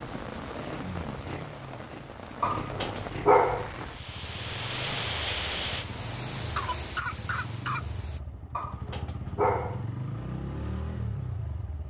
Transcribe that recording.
(no speech)